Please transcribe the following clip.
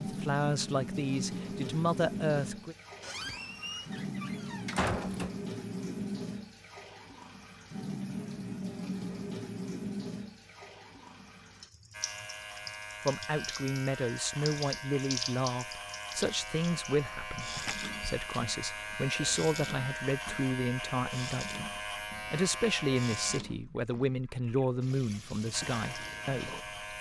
Flowers like these did Mother Earth... From out green meadows, snow-white lilies laughed. Such things will happen, said Chrysis, when she saw that I had read through the entire indictment. And especially in this city, where the women can lure the moon from the sky. Oh,